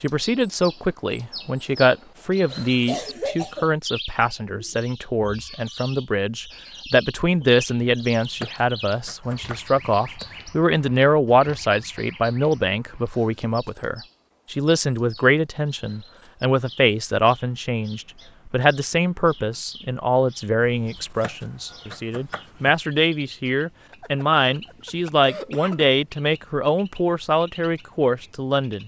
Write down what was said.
She proceeded so quickly when she got free of the two currents of passengers setting towards and from the bridge that between this and the advance she had of us when she struck off, we were in the narrow waterside street by Millbank before we came up with her. She listened with great attention and with a face that often changed, but had the same purpose in all its varying expressions. Proceeded, Master Davy's here, and mind, she's like one day to make her own poor solitary course to London.